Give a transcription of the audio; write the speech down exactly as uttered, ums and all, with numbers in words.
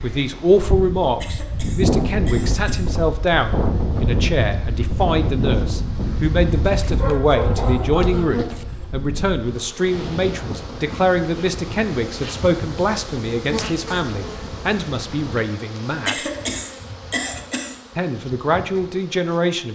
With these awful remarks, Mister Kenwigs sat himself down in a chair and defied the nurse, who made the best of her way to the adjoining room and returned with a stream of matrons declaring that Mister Kenwigs had spoken blasphemy against his family and must be raving mad. ten. For the gradual degeneration